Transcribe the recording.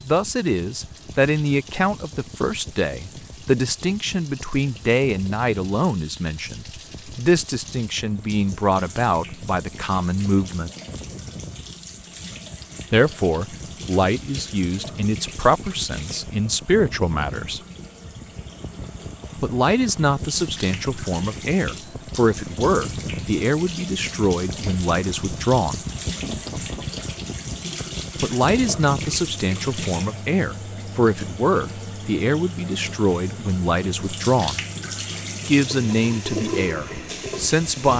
Thus it is that in the account of the first day, the distinction between day and night alone is mentioned, this distinction being brought about by the common movement. Therefore, light is used in its proper sense in spiritual matters. But light is not the substantial form of air, for if it were, the air would be destroyed when light is withdrawn. But light is not the substantial form of air, for if it were, the air would be destroyed when light is withdrawn. Gives a name to the air, since by